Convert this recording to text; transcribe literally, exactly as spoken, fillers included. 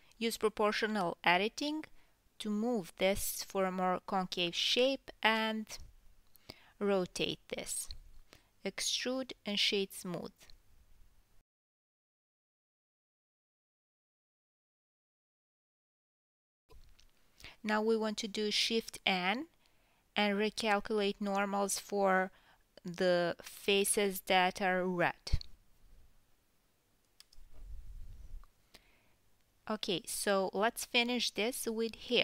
Use proportional editing to move this for a more concave shape and rotate this. Extrude and shade smooth. Now we want to do Shift N and recalculate normals for the faces that are red. Okay, so let's finish this with hair.